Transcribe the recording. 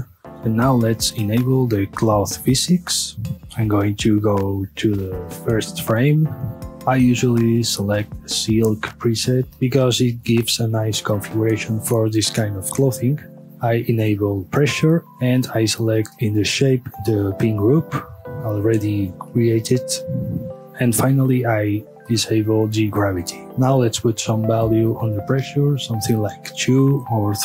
And now let's enable the cloth physics. I'm going to go to the first frame. I usually select the silk preset because it gives a nice configuration for this kind of clothing. I enable pressure and I select in the shape the pin group already created. And finally I disable the gravity. Now let's put some value on the pressure, something like 2 or